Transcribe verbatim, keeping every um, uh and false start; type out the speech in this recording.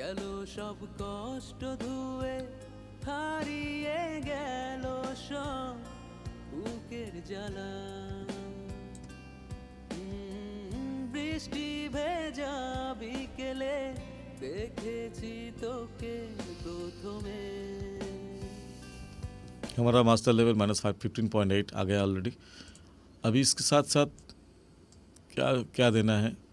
গেল সব কষ্ট ধুয়ে, হারিয়ে গেল সব বুকের জ্বালা। বৃষ্টি ভেজা বিকেলে দেখেছি তোকে প্রথমে। हमारा master level minus five fifteen point eight आ गया ऑलरेडी। अभी इसके साथ साथ क्या क्या देना है